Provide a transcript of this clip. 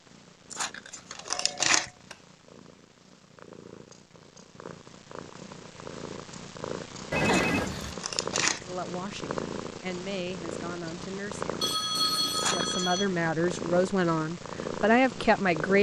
At Washington, and May has gone on to nursing. Some other matters Rose went on, but I have kept my great